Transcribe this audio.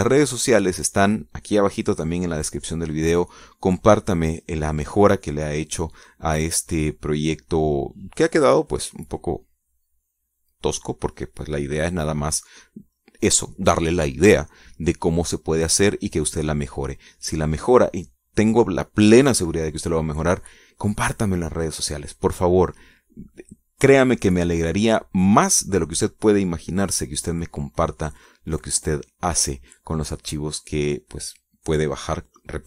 Las redes sociales están aquí abajito también en la descripción del video. Compártame la mejora que le ha hecho a este proyecto que ha quedado pues un poco tosco, porque pues la idea es nada más eso, darle la idea de cómo se puede hacer y que usted la mejore. Si la mejora, y tengo la plena seguridad de que usted lo va a mejorar, compártame en las redes sociales, por favor. Créame que me alegraría más de lo que usted puede imaginarse que usted me comparta lo que usted hace con los archivos que pues puede bajar